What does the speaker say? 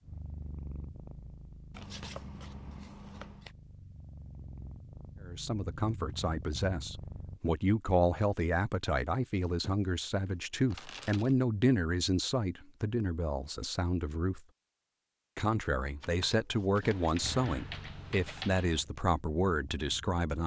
Here are some of the comforts I possess. What you call healthy appetite, I feel is hunger's savage tooth, and when no dinner is in sight, the dinner bell's a sound of ruth. Contrary, they set to work at once sewing, if that is the proper word to describe an